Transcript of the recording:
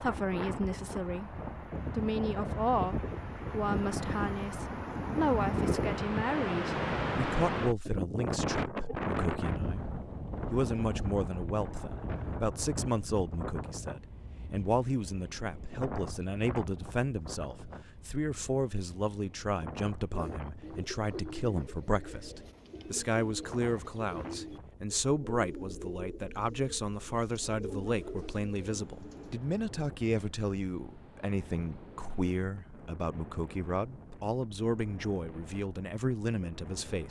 Suffering is necessary. The meaning of all. One must harness. My wife is getting married. We caught Wolf at a lynx trip, Mukoki and I. He wasn't much more than a whelp then, about 6 months old, Mukoki said. And while he was in the trap, helpless and unable to defend himself, 3 or 4 of his lovely tribe jumped upon him and tried to kill him for breakfast. The sky was clear of clouds, and so bright was the light that objects on the farther side of the lake were plainly visible. Did Minotaki ever tell you anything queer about Mukoki, Rod? All-absorbing joy revealed in every lineament of his face